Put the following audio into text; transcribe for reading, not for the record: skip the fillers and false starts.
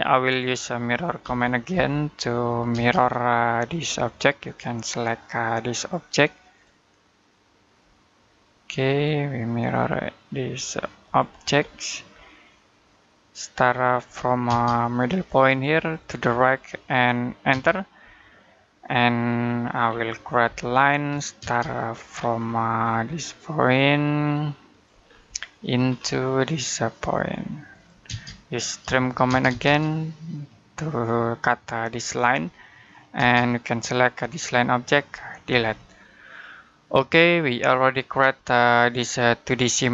I will use a mirror command again to mirror this object. You can select this object. Okay, we mirror this object. Start from a middle point here to the right and enter. And I will create a line, start from this point into this point. Use trim command again to cut this line, and you can select this line object, delete. Okay, we already create this 2D